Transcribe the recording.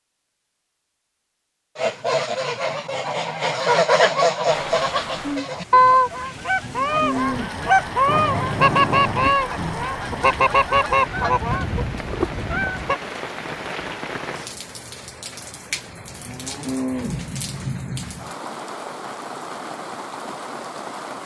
(no speech)